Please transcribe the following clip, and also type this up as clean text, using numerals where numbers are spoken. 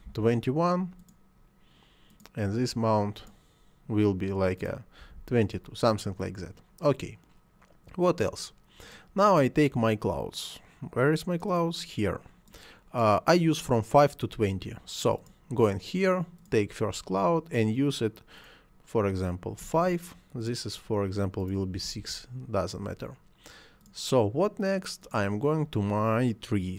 21, and this mount will be like a 22, something like that. Okay, what else? Now I take my clouds. Where is my clouds? Here. I use from 5 to 20. So go in here, take first cloud and use it, for example, 5. This is, for example, will be 6, doesn't matter. So what next? I am going to my tree.